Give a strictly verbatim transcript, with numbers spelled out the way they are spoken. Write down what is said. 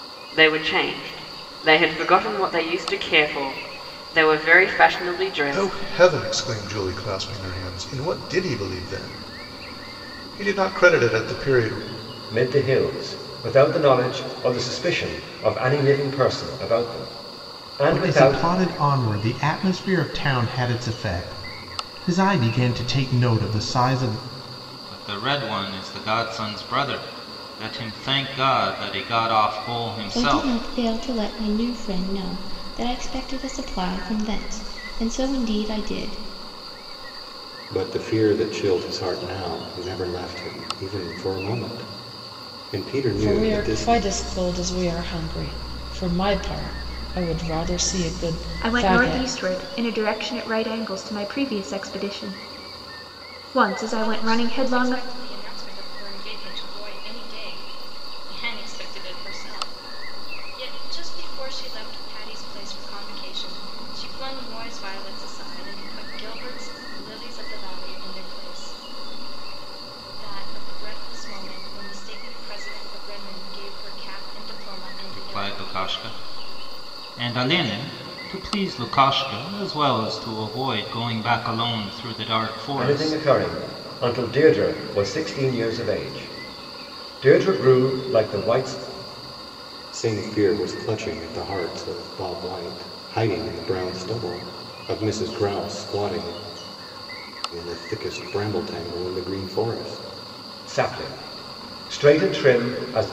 They were changed. They had forgotten what they used to care for. They were very fashionably dressed. Oh, heaven! Exclaimed Julie, clasping her hands. In what did he believe then? He did not credit it at the period. Mid the hills, without the knowledge or the suspicion of any living person about them. And but without... as he plodded onward, the atmosphere of town had its effect. His eye began to take note of the size of... But the Red One is the Godson's brother. Let him thank God that he got off whole himself. I did not fail to let my new friend know that I expected a supply from thence, and so indeed I did. But the fear that chilled his heart now never left him, even for a moment. And Peter knew that this... For we are this quite as cold as we are hungry. For my part, I would rather see a good I went faggot. northeastward, in a direction at right angles to my previous expedition. Once, as I went running headlong up... And Aline, to please Lukashka, as well as to avoid going back alone through the dark forest. Anything occurring until Deirdre was sixteen years of age. Deirdre grew like the whites. Same fear was clutching at the hearts of Bob White, hiding in the brown stubble, of Missus Grouse squatting in the thickest bramble tangle in the green forest. Sapling, straight and trim as